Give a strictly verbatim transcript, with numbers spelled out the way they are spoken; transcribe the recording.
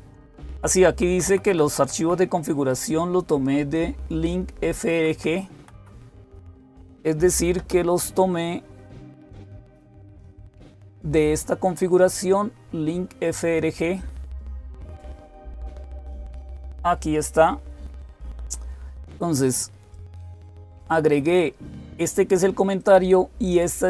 Así, aquí dice que los archivos de configuración lo tomé de LinkFrg, es decir, que los tomé de esta configuración LinkFrg. Aquí está. Entonces agregué este que es el comentario y esta